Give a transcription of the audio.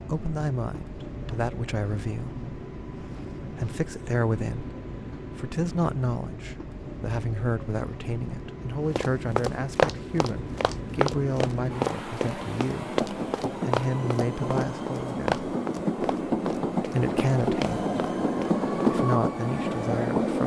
Open thy mind to that which I reveal, and fix it there within, for 'tis not knowledge, the having heard without retaining it. In Holy Church, under an aspect human, Gabriel and Michael present to you, and him who made Tobias whole again. And it can attain it. If not, then each desire